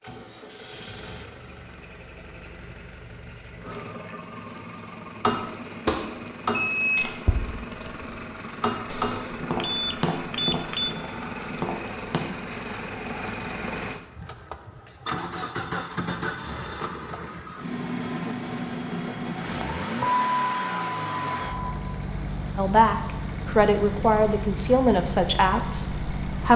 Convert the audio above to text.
Held back, credit required the concealment of such acts,